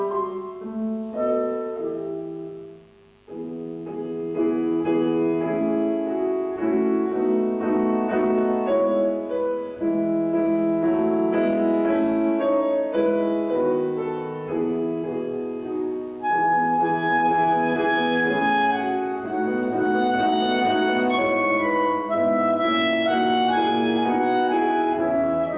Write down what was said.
(no speech)